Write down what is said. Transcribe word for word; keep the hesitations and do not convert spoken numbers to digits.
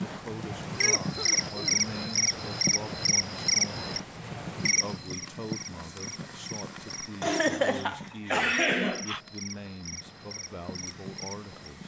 Dakota's cross are the names of loved ones gone. The ugly Toad Mother sought to please the Boy's ear with the names of valuable articles.